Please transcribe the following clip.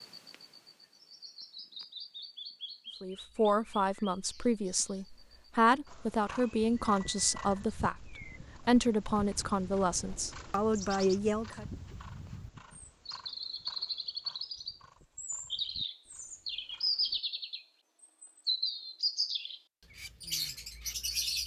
4 or 5 months previously, had, without her being conscious of the fact, entered upon its convalescence, followed by a yell cut.